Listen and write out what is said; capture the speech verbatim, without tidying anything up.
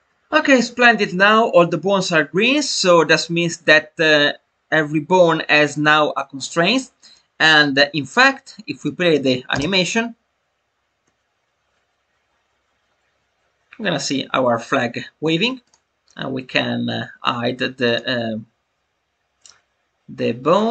Okay, splendid. Now all the bones are green, so that means that uh, every bone has now a constraint. And uh, in fact, if we play the animation, we're gonna see our flag waving, and we can uh, hide the uh, the bone.